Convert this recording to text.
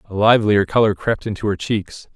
A livelier color crept into her cheeks.